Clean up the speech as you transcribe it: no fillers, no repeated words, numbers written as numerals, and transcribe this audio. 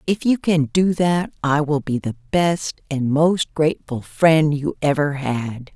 If you can do that, I will be the best and most grateful friend you ever had.